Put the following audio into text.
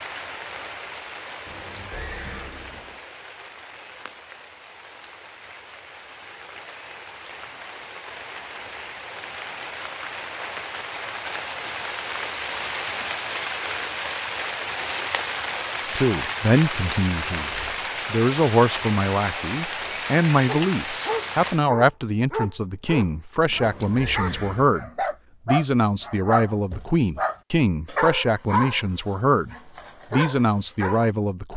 2. Then continued he, there is a horse for my lackey, and my valise. Half an hour after the entrance of the king, fresh acclamations were heard. These announced the arrival of the queen. King, fresh acclamations were heard. These announced the arrival of the